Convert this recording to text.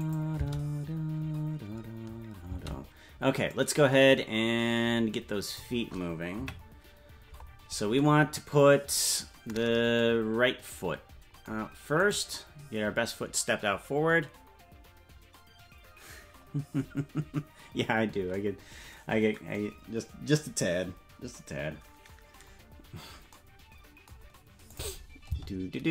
Okay, let's go ahead and get those feet moving. So we want to put the right foot out first. Get our best foot stepped out forward. Yeah, I do. I get just a tad.